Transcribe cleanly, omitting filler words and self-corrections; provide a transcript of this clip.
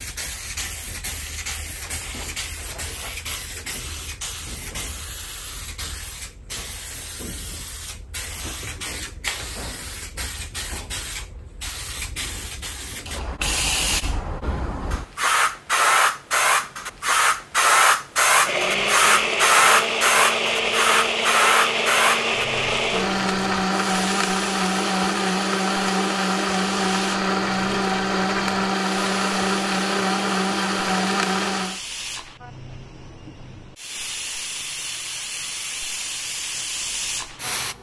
(no speech)